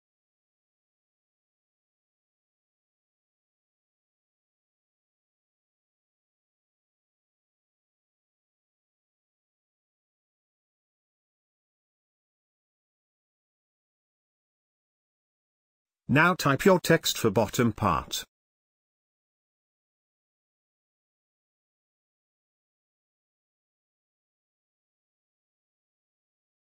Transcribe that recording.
Now type your text for bottom part.